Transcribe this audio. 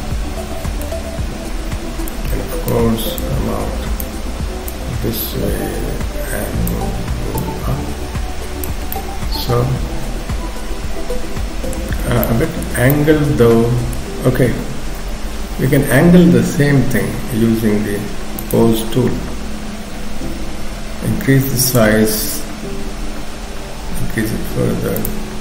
And of course come out this way and go up. So a bit angled though. Okay, we can angle the same thing using the pose tool. Increase the size, increase it further.